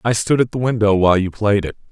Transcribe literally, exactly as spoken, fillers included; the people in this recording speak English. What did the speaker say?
I stood at the window while you played it.